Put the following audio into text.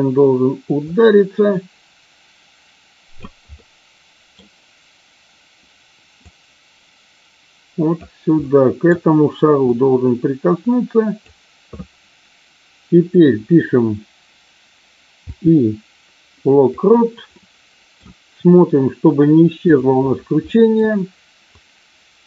Он должен удариться. Вот сюда, к этому шару должен прикоснуться. Теперь пишем и локрот. Смотрим, чтобы не исчезло у нас кручение.